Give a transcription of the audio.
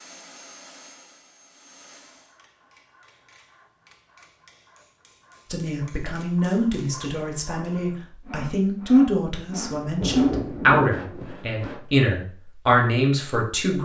After near becoming known to Mr. Dorrit's family, I think 2 daughters were mentioned. Outer and inner are names for 2